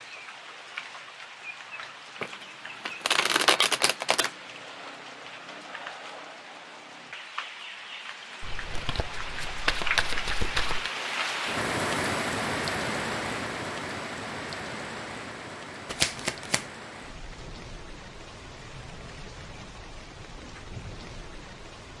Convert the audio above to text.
(no speech)